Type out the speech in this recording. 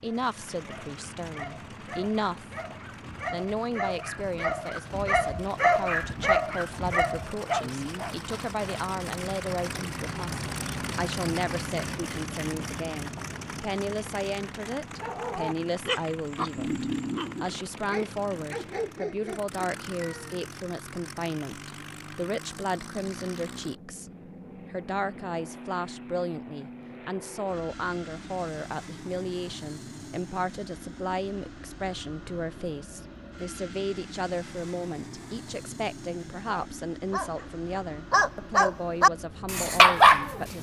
"Enough," said the priest sternly. "Enough." Then, knowing by experience that his voice had not the power to check her flood of reproaches, he took her by the arm and led her out into the passage. "I shall never set foot in Simmons again. Penniless I entered it, penniless I will leave it." As she sprang forward, her beautiful dark hair escaped from its confinement. The rich blood crimsoned her cheeks. Her dark eyes flashed brilliantly, and sorrow, anger, horror at the humiliation imparted a sublime expression to her face. They surveyed each other for a moment, each expecting, perhaps, an insult from the other. The ploughboy was of humble origin, but his